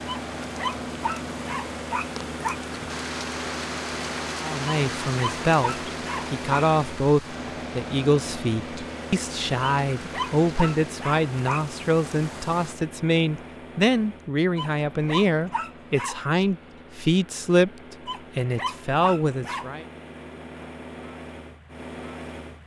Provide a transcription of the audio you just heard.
From his belt, he cut off both the eagle's feet. The beast shied, opened its wide nostrils and tossed its mane. Then, rearing high up in the air, its hind feet slipped and it fell with its right.